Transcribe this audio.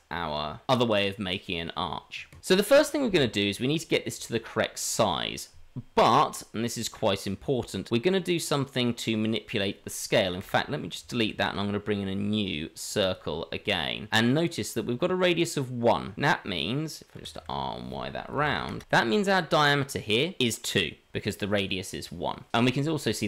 our other way of making an arch. So the first thing we're going to do is we need to get this to the correct size. But, and this is quite important, we're going to do something to manipulate the scale. In fact, let me just delete that and I'm going to bring in a new circle again. And notice that we've got a radius of 1. That means, if I just R and Y that round, that means our diameter here is 2, because the radius is 1. And we can also see